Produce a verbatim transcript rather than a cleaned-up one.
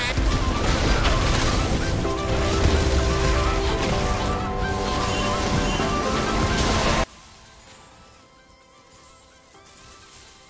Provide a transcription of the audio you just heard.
(no speech)